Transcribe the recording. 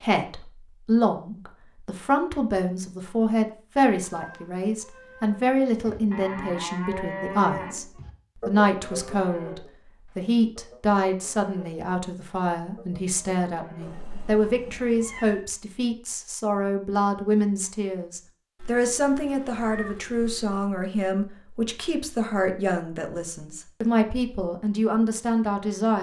Head, long, the frontal bones of the forehead very slightly raised and very little indentation between the eyes. The night was cold. The heat died suddenly out of the fire, and he stared at me. There were victories, hopes, defeats, sorrow, blood, women's tears. There is something at the heart of a true song or hymn which keeps the heart young that listens. With my people, and you understand our desire.